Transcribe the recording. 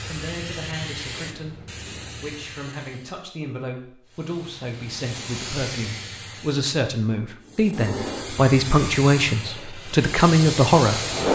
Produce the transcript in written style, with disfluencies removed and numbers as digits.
From there to the hand of Sir Crichton, which, from having touched the envelope, would also be scented with the perfume, was a certain move. Lead then, by these punctuations, to the coming of the horror.